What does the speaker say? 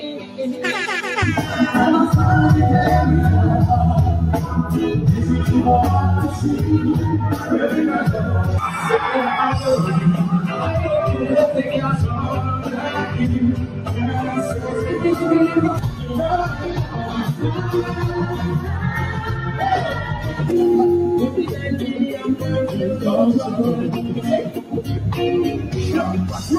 (no speech)